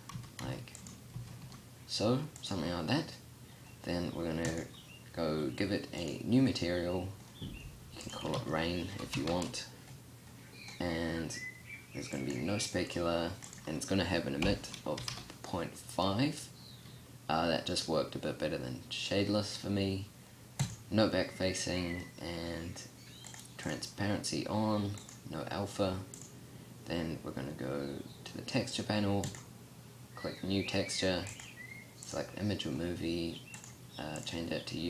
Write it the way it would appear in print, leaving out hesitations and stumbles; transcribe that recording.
like so, something like that. Then we're going to go give it a new material. You can call it rain if you want, and there's going to be no specular, and it's going to have an emit of 0.5. That just worked a bit better than shadeless for me. No back facing, and transparency on, no alpha. Then we're going to go to the texture panel, click new texture, select image or movie, change that to